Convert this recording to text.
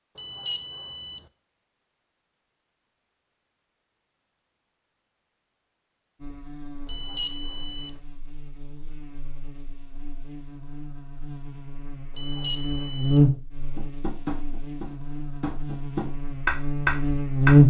(no speech)